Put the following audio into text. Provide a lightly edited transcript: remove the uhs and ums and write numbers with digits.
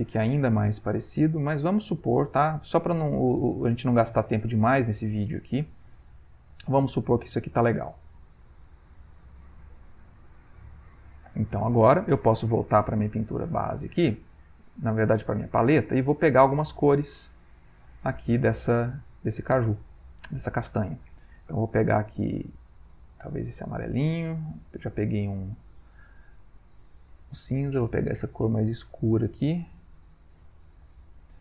fique ainda mais parecido, mas vamos supor, tá? Só para a gente não gastar tempo demais nesse vídeo aqui, vamos supor que isso aqui está legal. Então agora eu posso voltar para a minha pintura base aqui, na verdade para a minha paleta, e vou pegar algumas cores aqui desse caju, dessa castanha. Então vou pegar aqui, talvez esse amarelinho, já peguei um cinza, vou pegar essa cor mais escura aqui.